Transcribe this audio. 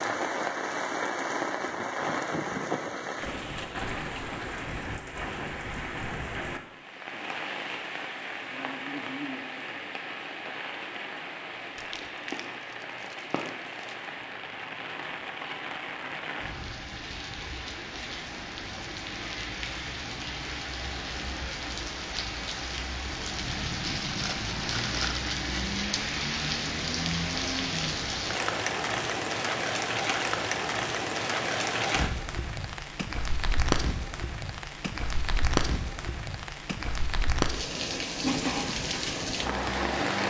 (no speech)